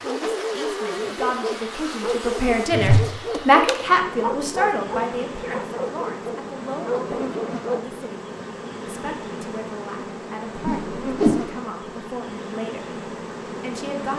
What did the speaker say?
As gone into the kitchen to prepare dinner, Maggie Hatfield was startled by the appearance of Lawrence at the low open door of the city, expecting to wear the lack at a party which was to come off before and later, and she had gone